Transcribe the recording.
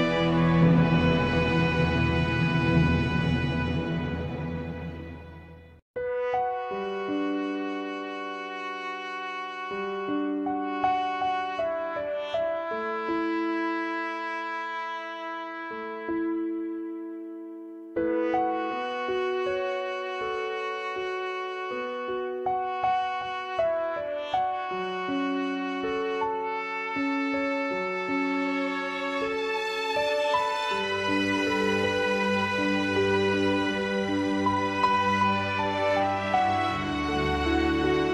(no speech)